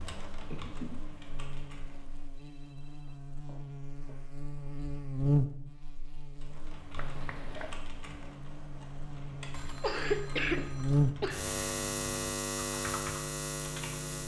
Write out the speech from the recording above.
(no speech)